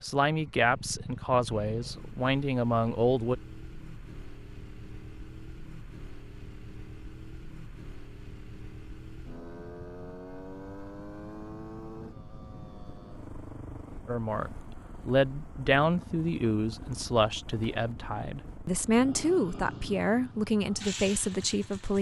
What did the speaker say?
slimy gaps and causeways winding among old wood. Mark led down through the ooze and slush to the ebb tide. This man, too, thought Pierre, looking into the face of the chief of police.